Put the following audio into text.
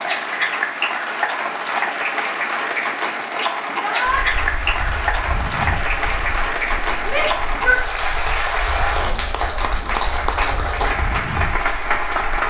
(no speech)